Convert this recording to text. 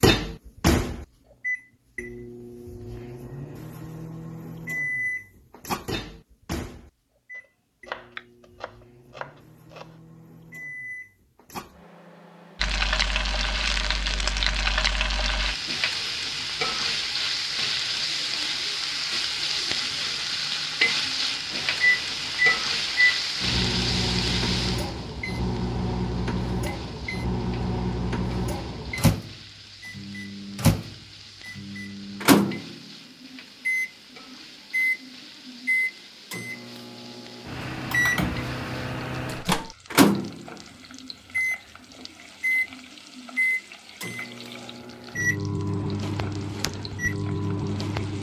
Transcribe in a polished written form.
(no speech)